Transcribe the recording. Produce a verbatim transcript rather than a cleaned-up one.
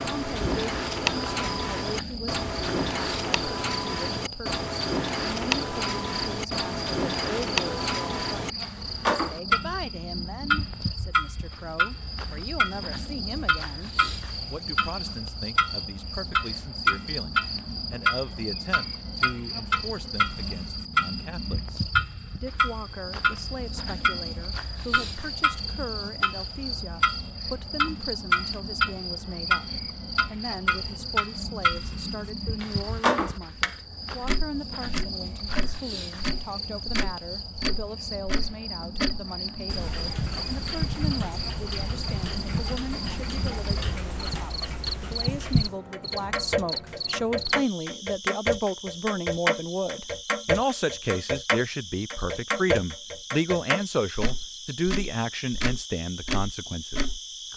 Some places, understand how those who listened to him passed life with secret and with purpose, and many according to his master when the old wolves were all gone. "Say good by to him, then," said Mister Crow, "for you'll never see him again." What do Protestants think of these perfectly sincere feelings, and of the attempt to enforce them against non-Catholics? Dick Walker, the slave speculator, who had purchased Ker and Ephesia, put them in prison until his gang was made up, and then with his forty slaves started for the New Orleans market. Walker and the parson went into the saloon, talked over the matter, the bill of sale was made out, the money paid over, and the clergyman left with the understanding that the woman should be delivered to him in his house. The blaze, mingled with the black smoke, showed plainly that the other boat was burning more than wood. In all such cases there should be perfect freedom, legal and social, to do the action and stand the consequences.